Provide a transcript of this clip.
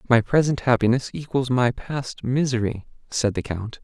My present happiness equals my past misery, said the Count.